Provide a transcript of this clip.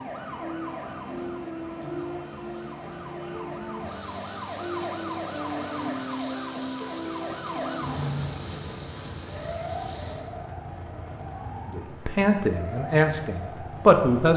panting and asking, "But who has